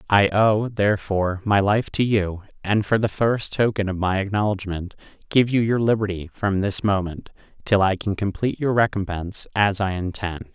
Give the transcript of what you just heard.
I owe, therefore, my life to you, and for the first token of my acknowledgment, give you your liberty from this moment, till I can complete your recompense as I intend.